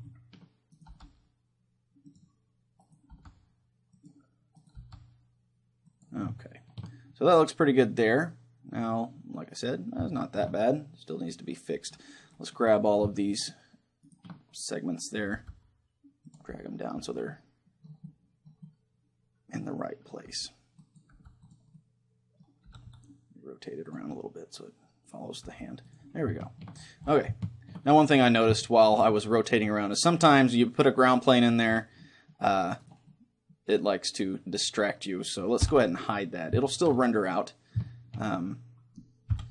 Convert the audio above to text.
Okay, so that looks pretty good there. Now, like I said, that's not that bad. Still needs to be fixed. Let's grab all of these segments there, drag them down so they're in the right place. Rotate it around a little bit so it follows the hand. There we go. Okay. Now, one thing I noticed while I was rotating around is sometimes you put a ground plane in there, it likes to distract you. So let's go ahead and hide that. It'll still render out.